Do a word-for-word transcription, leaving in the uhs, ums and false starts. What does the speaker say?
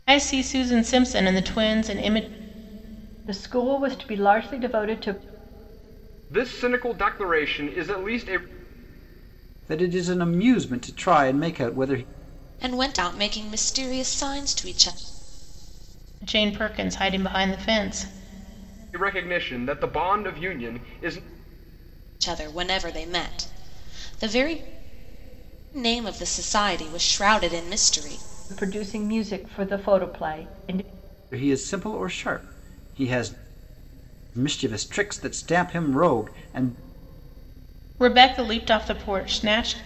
I see Susan Simpson and the twins and Emmett. The school was to be largely devoted to... This cynical declaration is at least a... that it is an amusement to try and make out whether he... and went out making mysterious signs to each other. Jane Perkins hiding behind the fence. The recognition that the bond of union is... each other whenever they met. The very name of the society was shrouded in mystery. Producing music for the photoplay. And he is simple or sharp. He has mischievous tricks that stamp him rogue, and... Rebecca leaped off the porch, snatched